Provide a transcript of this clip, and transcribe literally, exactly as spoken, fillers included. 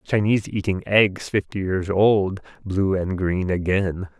Chinese eating eggs fifty years old, blue and green again.